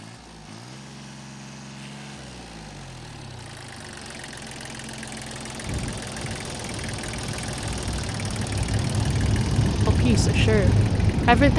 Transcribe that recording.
Piece of shit. Everything